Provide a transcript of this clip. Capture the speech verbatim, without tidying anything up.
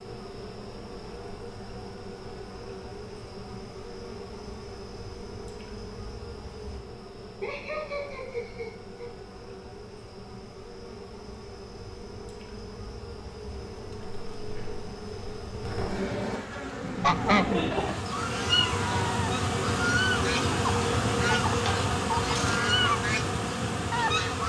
(no speech)